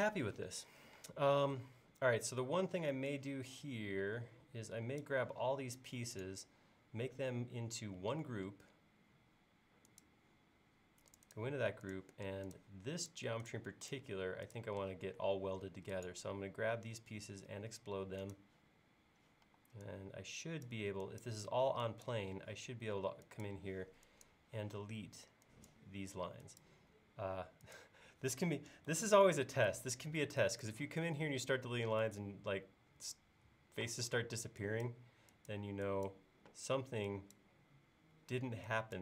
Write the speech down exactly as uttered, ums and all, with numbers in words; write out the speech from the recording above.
happy with this. Um, all right, so the one thing I may do here is I may grab all these pieces, make them into one group, go into that group, and this geometry in particular, I think I want to get all welded together. So I'm going to grab these pieces and explode them. And I should be able, if this is all on plane, I should be able to come in here and delete these lines. Uh, this can be, this is always a test. This can be a test, because if you come in here and you start deleting lines and like faces start disappearing, then you know something didn't happen